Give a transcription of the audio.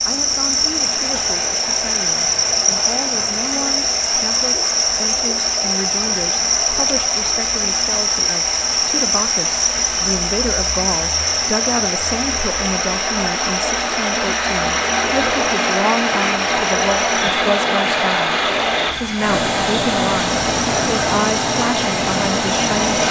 I have gone through the treatises of Ciceronius, and all those memoirs, pamphlets, answers, and rejoinders published respecting the skeleton of Teutobochus, the invader of Gaul, dug out of a sand pit in the Dauphiné in 1613, lifted his long eyes to the vault which was our sky. His mouth gaping wide, his eyes flashing behind his shiny